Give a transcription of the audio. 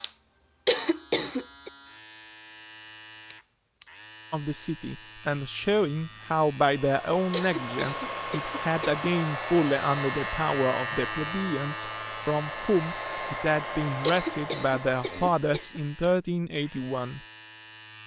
of the city and showing how by their own negligence it had again fallen under the power of the plebeians from whom it had been wrested by their fathers in 1381.